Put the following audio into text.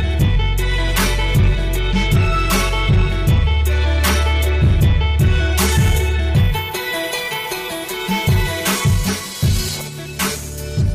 (no speech)